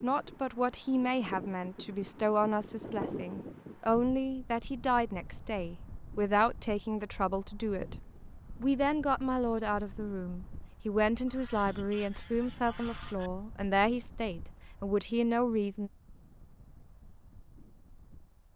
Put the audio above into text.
not but what he may have meant to bestow on us his blessing, only that he died next day, without taking the trouble to do it. We then got my lord out of the room. He went into his library and threw himself on the floor, and there he stayed, and would hear no reason